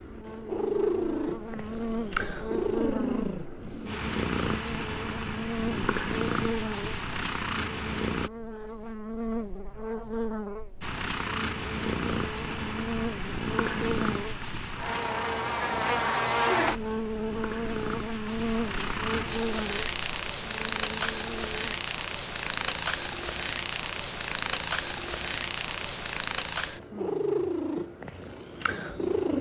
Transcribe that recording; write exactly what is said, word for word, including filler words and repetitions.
(no speech)